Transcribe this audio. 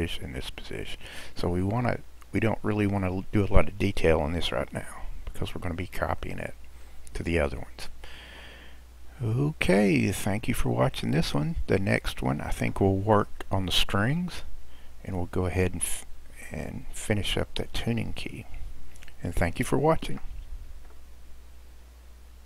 in this position. So we don't really want to do a lot of detail on this right now because we're going to be copying it to the other ones. Okay, thank you for watching this one. The next one I think we'll work on the strings, and we'll go ahead and finish up that tuning key. And thank you for watching.